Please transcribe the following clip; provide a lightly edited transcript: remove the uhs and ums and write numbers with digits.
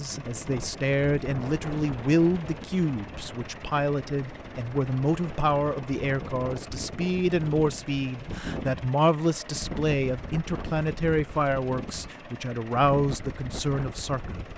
as they stared and literally willed the cubes which piloted and were the motive power of the air cars to speed and more speed, that marvelous display of interplanetary fireworks which had aroused the concern of Sarka.